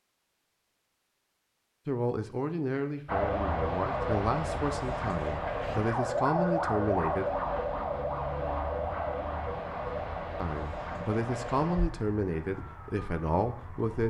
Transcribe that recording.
Interval is ordinarily fairly long and lasts for some time, but it is commonly terminated, if at all, within